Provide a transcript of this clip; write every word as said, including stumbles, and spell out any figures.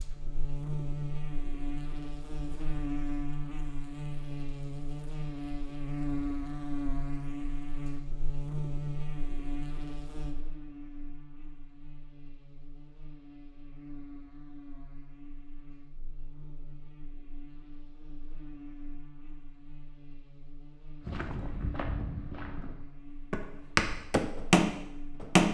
(no speech)